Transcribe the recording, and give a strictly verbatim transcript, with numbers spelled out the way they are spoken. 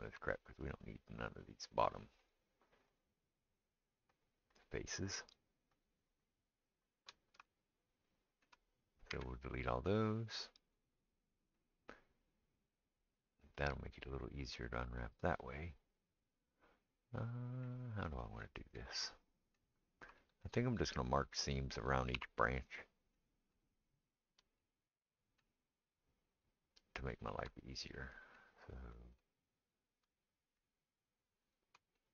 That's crap, because we don't need none of these bottom faces. So we'll delete all those. That'll make it a little easier to unwrap that way. Uh, how do I want to do this? I think I'm just going to mark seams around each branch to make my life easier. So